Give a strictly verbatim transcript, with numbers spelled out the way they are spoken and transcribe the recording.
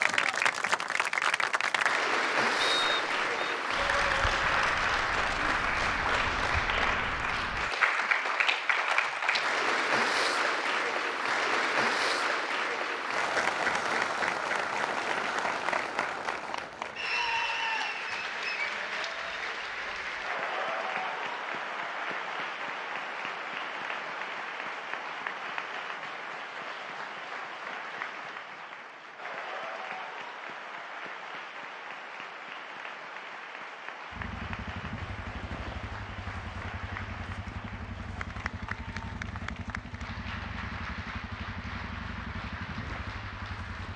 (no speech)